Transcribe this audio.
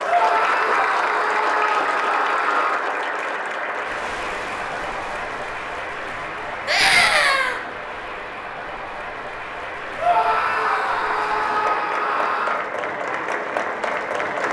(no speech)